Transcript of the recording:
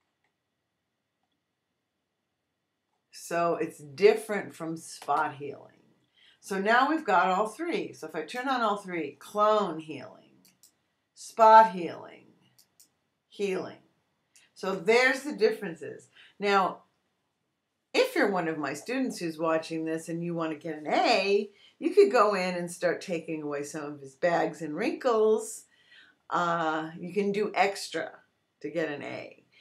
So it's different from spot healing. So now we've got all three. So if I turn on all three, clone healing, spot healing, healing. So there's the differences. Now, if you're one of my students who's watching this and you want to get an A, you could go in and start taking away some of his bags and wrinkles. You can do extra to get an A.